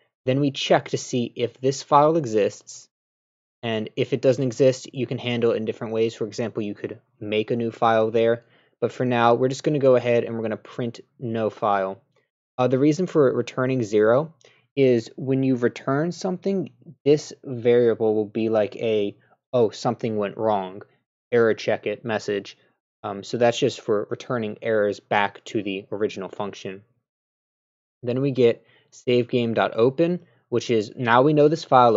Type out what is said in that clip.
Then we check to see if this file exists, and if it doesn't exist, you can handle it in different ways. For example, you could make a new file there, but for now, we're just going to go ahead and we're going to print no file. The reason for returning 0 is when you return something, this variable will be like a, oh, something went wrong, error check it message. So that's just for returning errors back to the original function. Then we get savegame.open, which is now we know this file